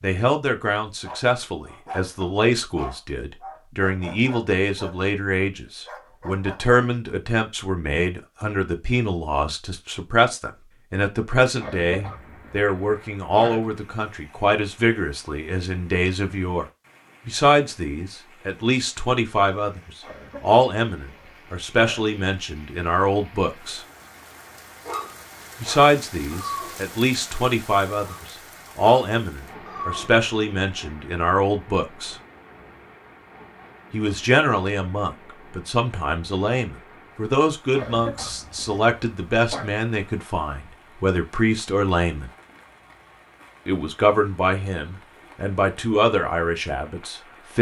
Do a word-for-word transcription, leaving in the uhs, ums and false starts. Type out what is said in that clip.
They held their ground successfully, as the lay schools did, during the evil days of later ages, when determined attempts were made under the penal laws to suppress them. And at the present day, they are working all over the country quite as vigorously as in days of yore. Besides these, at least twenty-five others, all eminent, are specially mentioned in our old books. Besides these, at least twenty-five others, all eminent, are specially mentioned in our old books. He was generally a monk, but sometimes a layman, for those good monks selected the best man they could find, whether priest or layman. It was governed by him, and by two other Irish abbots,